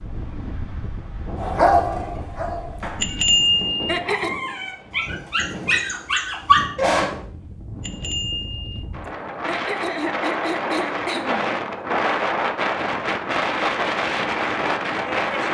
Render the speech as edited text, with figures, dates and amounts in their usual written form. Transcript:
(no speech)